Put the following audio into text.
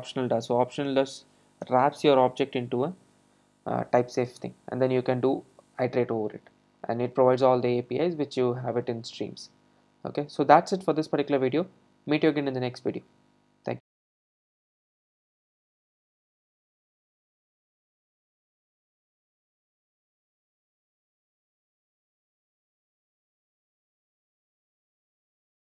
optional does. So optional does wraps your object into a type safe thing, and then you can do iterate over it, and it provides all the APIs which you have it in streams. Okay, so that's it for this particular video. Meet you again in the next video. Thank you.